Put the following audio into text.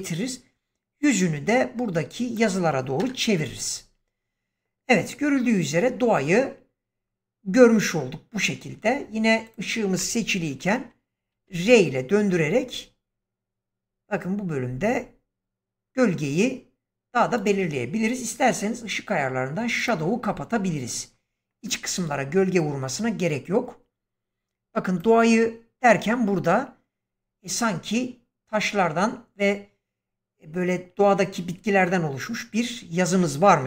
getiririz. Yüzünü de buradaki yazılara doğru çeviririz. Evet, görüldüğü üzere doğayı görmüş olduk bu şekilde. Yine ışığımız seçiliyken R ile döndürerek bakın bu bölümde gölgeyi daha da belirleyebiliriz. İsterseniz ışık ayarlarından Shadow'u kapatabiliriz. İç kısımlara gölge vurmasına gerek yok. Bakın doğayı derken burada sanki taşlardan ve böyle doğadaki bitkilerden oluşmuş bir yazımız var mı?